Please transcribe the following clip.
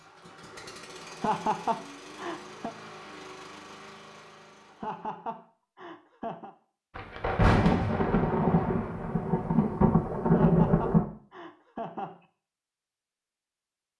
(no speech)